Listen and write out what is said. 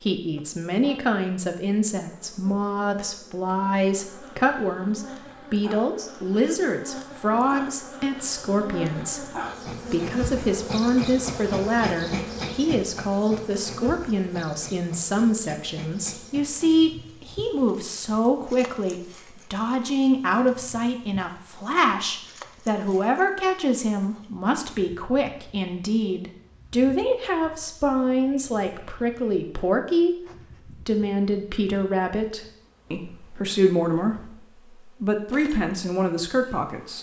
He eats many kinds of insects, moths, flies, cutworms, beetles, lizards, frogs, and scorpions. Because of his fondness for the latter, he is called the scorpion mouse in some sections. You see, he moves so quickly, dodging out of sight in a flash, that whoever catches him must be quick indeed. "Do they have spines like Prickly Porky?" demanded Peter Rabbit. "Pursued Mortimer, but 3 pence in one of the skirt pockets.